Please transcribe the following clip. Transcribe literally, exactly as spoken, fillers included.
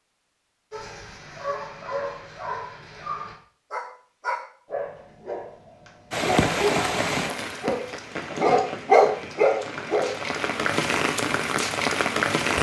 (no speech)